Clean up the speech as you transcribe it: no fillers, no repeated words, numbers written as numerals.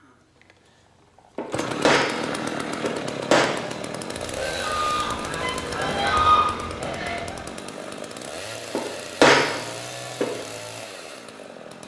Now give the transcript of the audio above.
(no speech)